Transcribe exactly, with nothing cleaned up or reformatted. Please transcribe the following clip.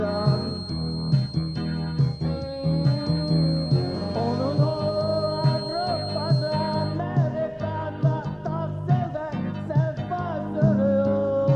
(no speech)